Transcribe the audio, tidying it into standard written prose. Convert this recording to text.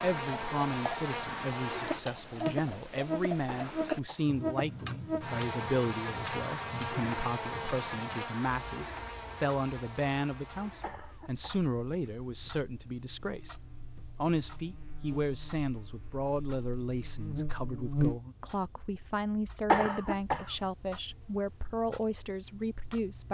Every prominent citizen, every successful general, every man who seemed likely, by his ability or his wealth, to become a popular personage with the masses, fell under the ban of the council, and sooner or later was certain to be disgraced. On his feet he wears sandals with broad leather lacings covered with gold. Clock, we finally surveyed the bank of shellfish, where pearl oysters reproduce